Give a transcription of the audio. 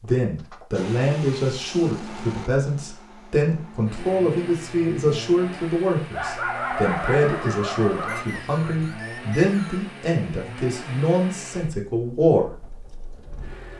Then the land is assured to the peasants. Then control of industry is assured to the workers. Then bread is assured to the hungry. Then the end of this nonsensical war.